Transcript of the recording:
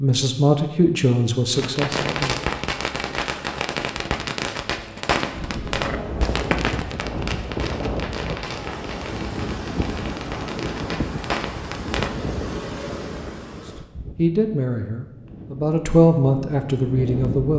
Mrs. Montacute Jones was successful. He did marry her about a 12-month after the reading of the will.